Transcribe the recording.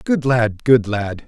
Good lad, good lad.